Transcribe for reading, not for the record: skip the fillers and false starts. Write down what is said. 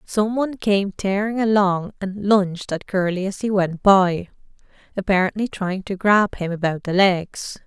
Someone came tearing along and lunged at Curly as he went by, apparently trying to grab him about the legs.